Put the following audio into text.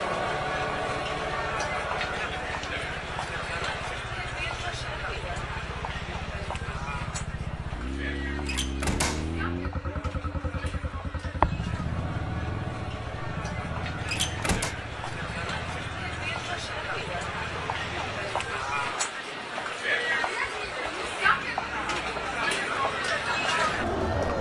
(no speech)